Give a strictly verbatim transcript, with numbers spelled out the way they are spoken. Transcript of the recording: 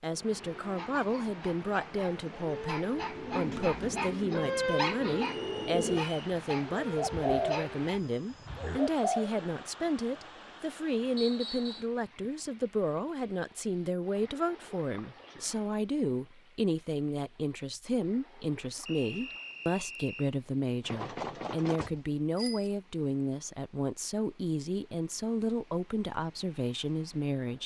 As Mister Carbottle had been brought down to Polpenno on purpose that he might spend money, as he had nothing but his money to recommend him, and as he had not spent it, the free and independent electors of the borough had not seen their way to vote for him. So I do. Anything that interests him interests me. Must get rid of the Major, and there could be no way of doing this at once so easy and so little open to observation as marriage.